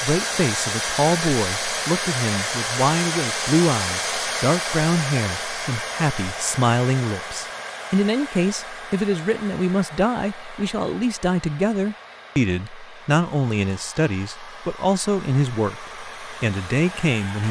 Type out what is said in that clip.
great face of a tall boy looked at him with wide-awake blue eyes, dark brown hair, and happy, smiling lips. "And in any case, if it is written that we must die, we shall at least die together," he succeeded, not only in his studies, but also in his work. And a day came when he